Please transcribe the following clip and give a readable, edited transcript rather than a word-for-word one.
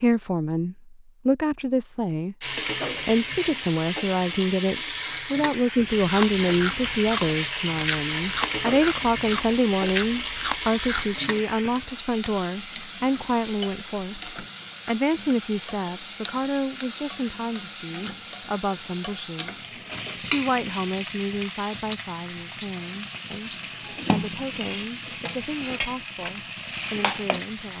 Here, Foreman, look after this sleigh and stick it somewhere so that I can get it without looking through 150 others tomorrow morning. At 8 o'clock on Sunday morning, Arthur Pucci unlocked his front door and quietly went forth. Advancing a few steps, Ricardo was just in time to see, above some bushes, 2 white helmets moving side by side in his hands, and betokened, if the thing were possible, an inferior intellect.